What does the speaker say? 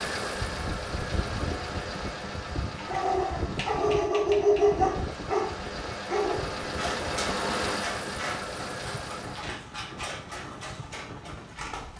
(no speech)